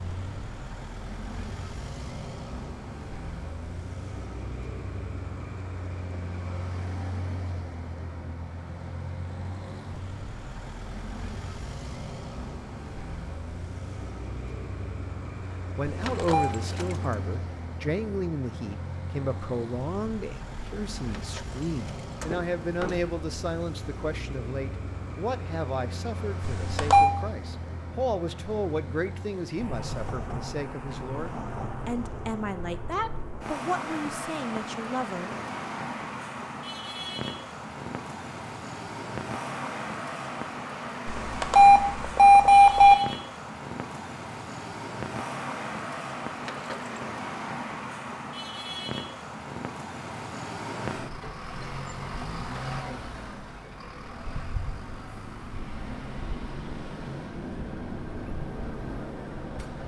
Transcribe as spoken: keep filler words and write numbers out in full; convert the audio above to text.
When out over the still harbor, jangling in the heat, came a prolonged and piercing scream, and I have been unable to silence the question of late, what have I suffered for the sake of Christ? Paul was told what great things he must suffer for the sake of his Lord. And am I like that? But what were you saying that your lover...